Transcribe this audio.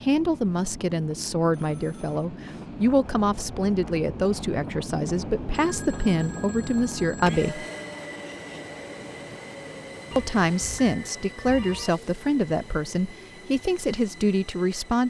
Handle the musket and the sword, my dear fellow. You will come off splendidly at those 2 exercises, but pass the pen over to Monsieur Abbé. Several times since declared yourself the friend of that person, he thinks it his duty to respond